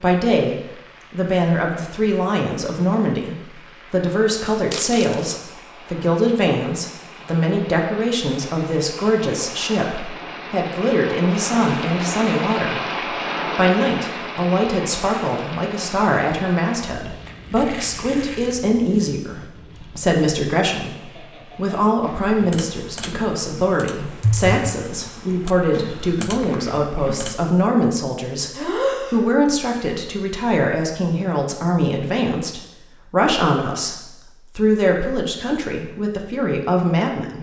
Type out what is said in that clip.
By day, the banner of the 3 Lions of Normandy, the diverse colored sails, the gilded vans, the many decorations of this gorgeous ship, had glittered in the sun and sunny water. By night, a light had sparkled like a star at her masthead. "But squint is an easier," said Mr. Gresham, with all a Prime Minister's jocose authority. "Saxons," reported Duke William's outposts of Norman soldiers, who were instructed to retire as King Harold's army advanced, "rush on us through their pillaged country with the fury of madmen.